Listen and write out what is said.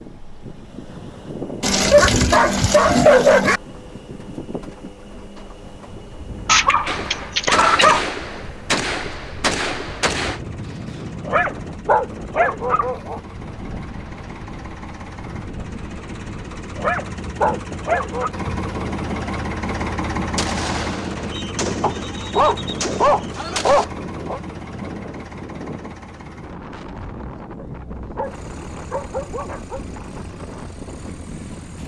(no speech)